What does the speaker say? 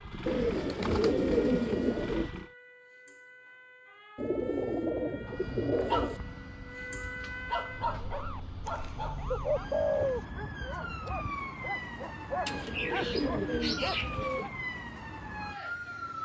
(no speech)